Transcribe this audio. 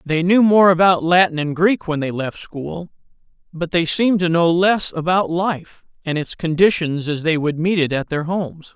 They knew more about Latin and Greek when they left school, but they seemed to know less about life and its conditions as they would meet it at their homes.